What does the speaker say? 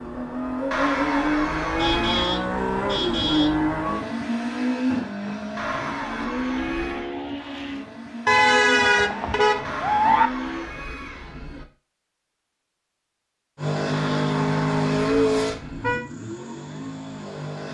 (no speech)